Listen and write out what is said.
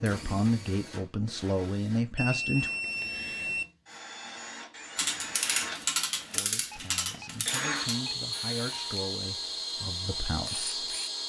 Thereupon the gate opened slowly, and they passed into until they came to the high arched doorway of the palace.